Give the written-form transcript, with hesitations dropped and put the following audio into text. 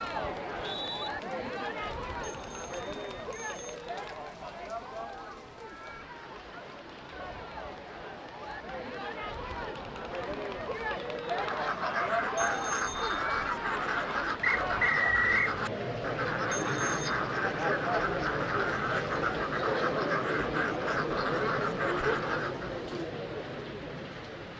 (no speech)